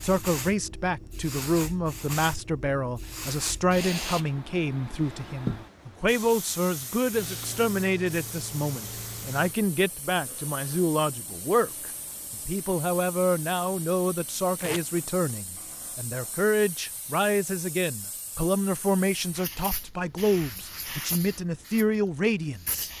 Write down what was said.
Sarko raced back to the room of the Master Barrel as a strident humming came through to him. The Quavos are as good as exterminated at this moment, and I can get back to my zoological work. The people, however, now know that Sarka is returning, and their courage rises again. Columnar formations are topped by globes, which emit an ethereal radiance.